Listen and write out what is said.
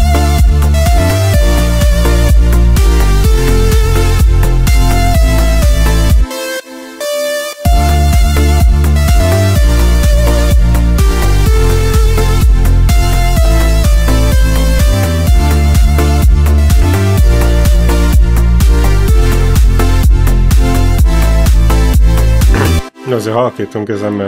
No see haak, itt on kezembe